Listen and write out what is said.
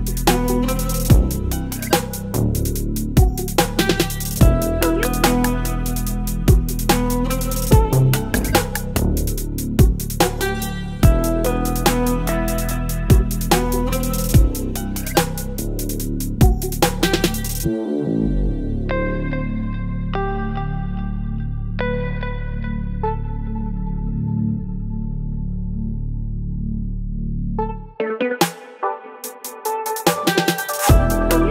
(no speech)